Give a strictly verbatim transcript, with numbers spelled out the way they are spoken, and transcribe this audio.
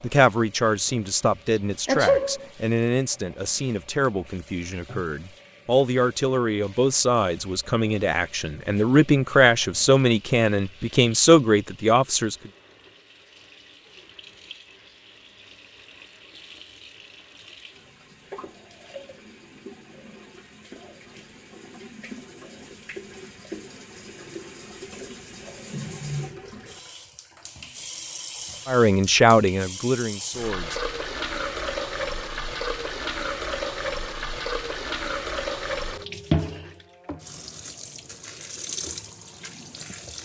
The cavalry charge seemed to stop dead in its tracks, and in an instant a scene of terrible confusion occurred. All the artillery on both sides was coming into action, and the ripping crash of so many cannon became so great that the officers could firing and shouting of glittering swords.